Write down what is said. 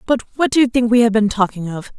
But what do you think we have been talking of?